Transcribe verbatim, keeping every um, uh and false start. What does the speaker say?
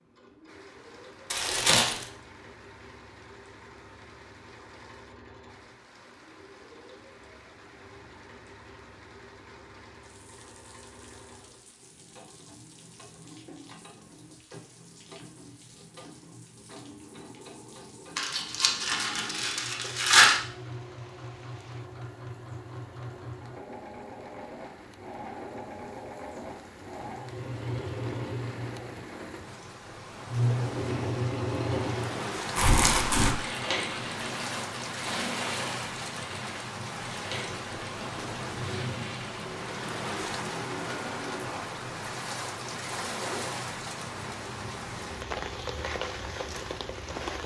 (no speech)